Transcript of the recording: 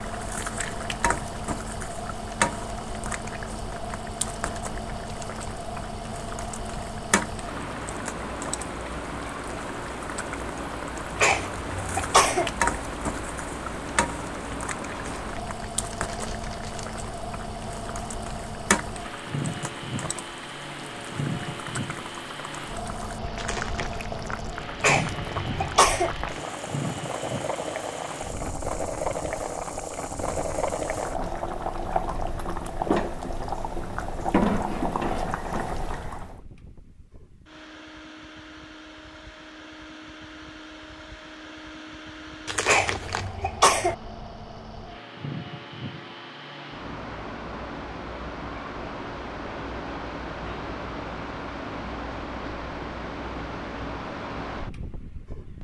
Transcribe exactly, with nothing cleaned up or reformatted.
(no speech)